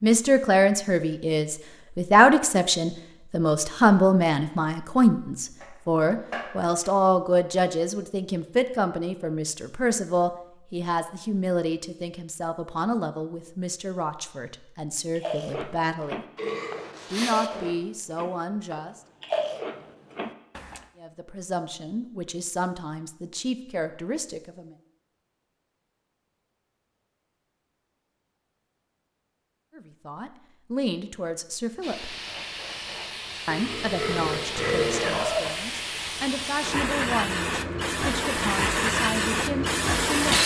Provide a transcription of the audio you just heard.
Mr. Clarence Hervey is, without exception, the most humble man of my acquaintance, for, whilst all good judges would think him fit company for Mr. Percival, he has the humility to think himself upon a level with Mr. Rochfort and Sir Philip Baddely. Do not be so unjust. You have the presumption, which is sometimes the chief characteristic of a man. Hervey thought, leaned towards Sir Philip. Of acknowledged taste in his friends, and a fashionable wine which could pass beside him